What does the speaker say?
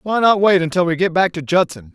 Why not wait until we get back to Judson?